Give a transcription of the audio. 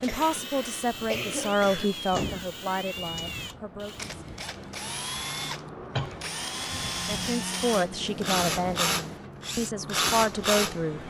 Impossible to separate the sorrow he felt for her blighted life, her broken spirit. But henceforth she could not abandon him. Jesus was hard to go through,